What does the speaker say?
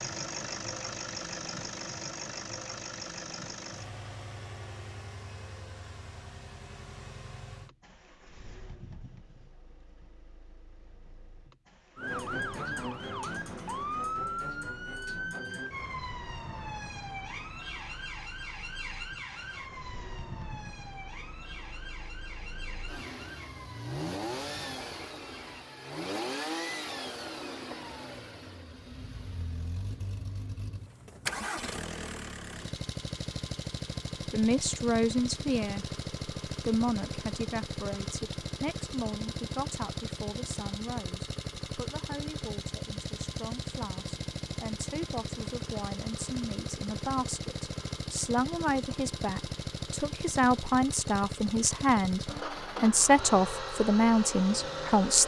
The mist rose into the air. The monarch had evaporated. Next morning he got up before the sun rose, put the holy water into a strong flask, and 2 bottles of wine and some meat in a basket, slung them over his back, took his alpine staff in his hand, and set off for the mountains. Hans